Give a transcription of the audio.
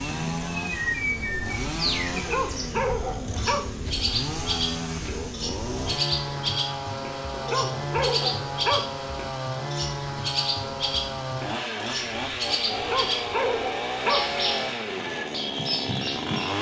(no speech)